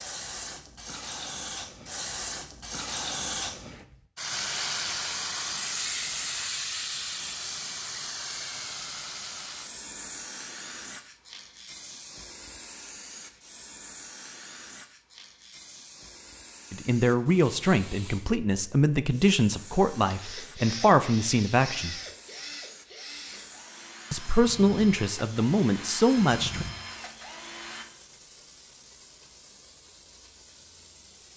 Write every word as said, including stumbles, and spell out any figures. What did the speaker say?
in their real strength and completeness amid the conditions of court life and far from the scene of action. His personal interests of the moment so much